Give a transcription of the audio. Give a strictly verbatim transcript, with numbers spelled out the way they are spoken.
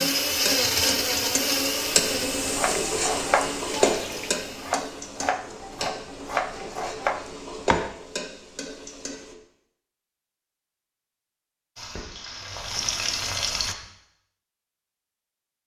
(no speech)